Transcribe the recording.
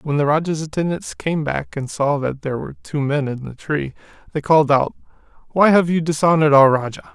When the Raja's attendants came back and saw that there were 2 men in the tree, they called out, "Why have you dishonored our Raja?"